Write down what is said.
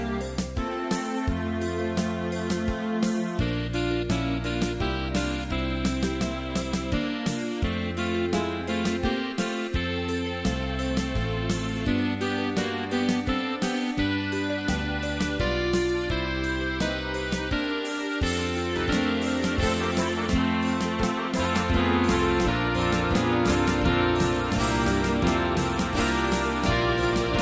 (no speech)